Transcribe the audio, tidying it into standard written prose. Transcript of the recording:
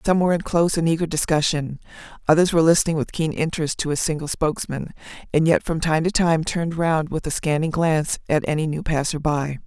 Some were in close and eager discussion. Others were listening with keen interest to a single spokesman, and yet from time to time turned round with a scanning glance at any new passer-by.